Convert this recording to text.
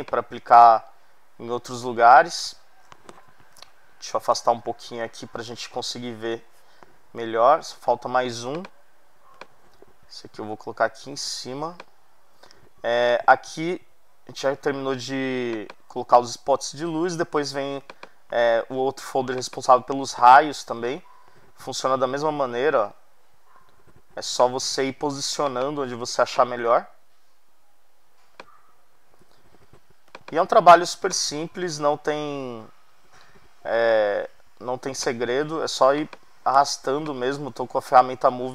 para aplicar em outros lugares. Deixa eu afastar um pouquinho aqui para a gente conseguir ver melhor. Só falta mais um. Esse aqui eu vou colocar aqui em cima. Aqui a gente já terminou de colocar os spots de luz. Depois vem o outro folder responsável pelos raios também. Funciona da mesma maneira, ó. É só você ir posicionando onde você achar melhor. E é um trabalho super simples, não tem segredo, é só ir arrastando mesmo. Estou com a ferramenta Move